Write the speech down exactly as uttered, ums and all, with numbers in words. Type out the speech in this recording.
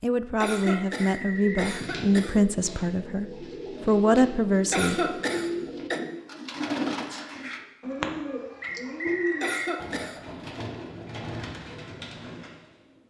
It would probably have met a rebuff in the princess part of her. For what a perversity.